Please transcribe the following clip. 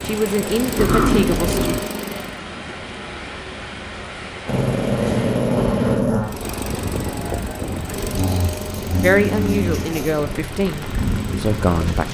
She was an indefatigable Very unusual in a girl of 15. So gone back